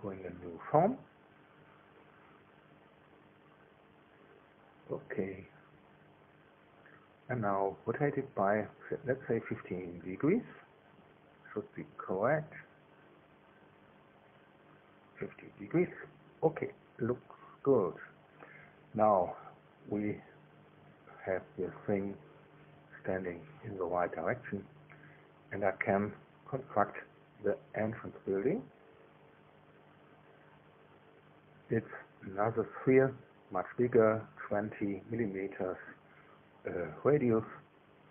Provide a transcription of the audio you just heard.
going a new form. Okay. And now rotate it by, let's say, 15 degrees. Should be correct. 50 degrees. Okay, looks good. Now we have this thing standing in the right direction, and I can construct the entrance building. It's another sphere, much bigger, 20 millimeters radius,